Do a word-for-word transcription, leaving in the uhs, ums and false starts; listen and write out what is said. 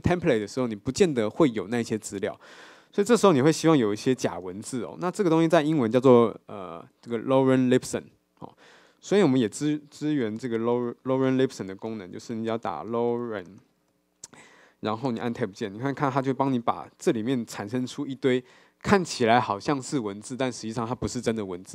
template 的时候，你不见得会有那些资料，所以这时候你会希望有一些假文字哦。那这个东西在英文叫做呃这个 Lorem Ipsum 哦，所以我们也支支援这个 Lorem Ipsum 的功能，就是你只要打 Lorem， 然后你按 Tab 键，你看看它就帮你把这里面产生出一堆看起来好像是文字，但实际上它不是真的文字。